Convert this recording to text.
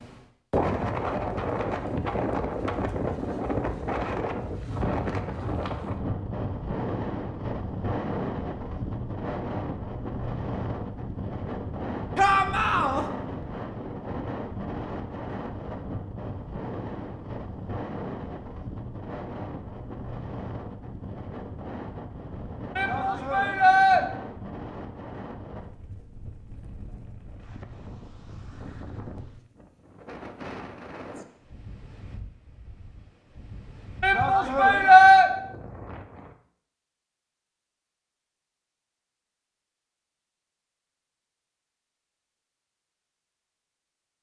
(no speech)